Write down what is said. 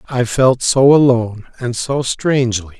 I felt so alone and so strangely